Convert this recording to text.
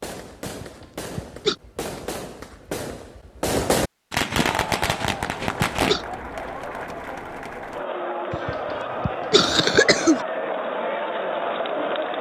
(no speech)